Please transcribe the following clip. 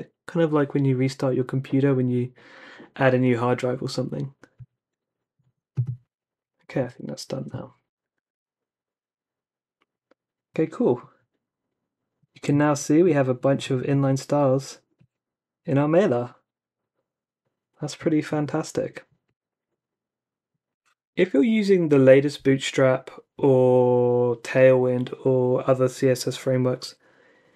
kind of like when you restart your computer when you add a new hard drive or something. Okay, I think that's done now. Okay, cool. You can now see we have a bunch of inline styles in our mailer. That's pretty fantastic. If you're using the latest Bootstrap or Tailwind or other CSS frameworks,